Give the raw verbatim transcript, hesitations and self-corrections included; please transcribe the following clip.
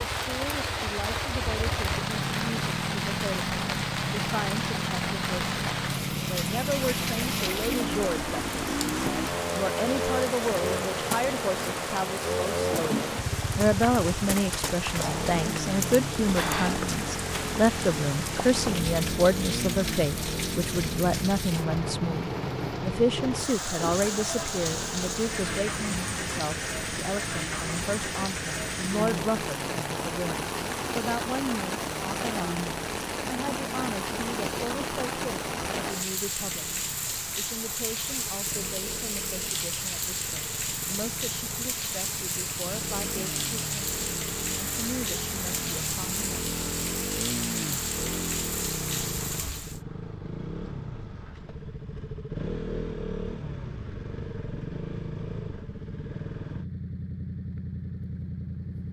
The life of the body takes music to the face, the science of technical stuff. There never were trains so late as yours, Duchess, nor any part of the world in which hired horses travel so slowly. Arabella, with many expressions of thanks and a good-humored countenance, left the room, cursing the untowardness of her fate, which would let nothing run smooth. The fish and soup had already disappeared, and the Duke was raking himself the eloquent on the first entree, and Lord Rufford entered the room. For about one year, off and on, I had the honor to be the forty-fourth citizen of the new Republic. This invitation also based on the first edition of the spring. The most that she could expect would be four or five days to attend, and she knew that she must be upon the way.